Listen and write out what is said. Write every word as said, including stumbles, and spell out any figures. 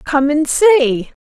Come and see.